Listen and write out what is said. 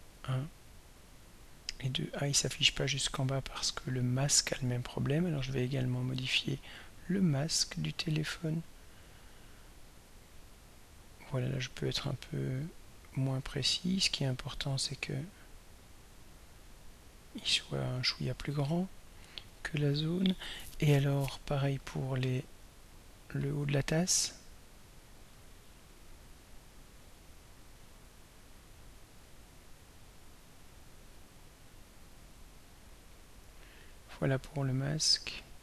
1 et 2. Ah, il ne s'affiche pas jusqu'en bas parce que le masque a le même problème. Alors je vais également modifier le masque du téléphone. Voilà, là je peux être un peu moins précis. Ce qui est important, c'est que il soit un chouïa plus grand que la zone. Et alors pareil pour le haut de la tasse. Voilà pour le masque.